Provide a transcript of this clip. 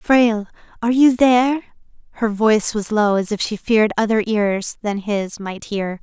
"Frail, are you there?" Her voice was low, as if she feared other ears than his might hear.